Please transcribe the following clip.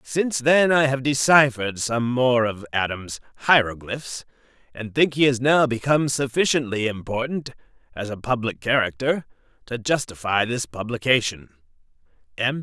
Since then I have deciphered some more of Adam's hieroglyphs, and think he has now become sufficiently important as a public character to justify this publication. M.